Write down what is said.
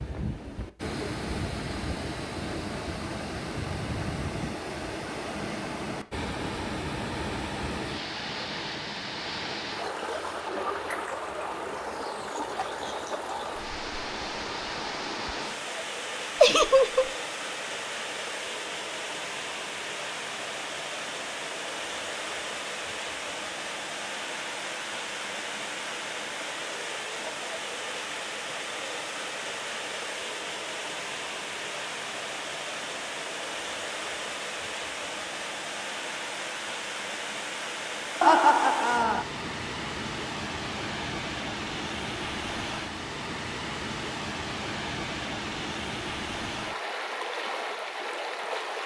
(no speech)